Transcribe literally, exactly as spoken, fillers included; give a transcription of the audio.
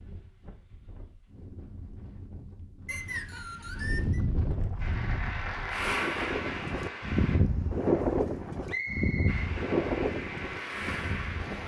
(no speech)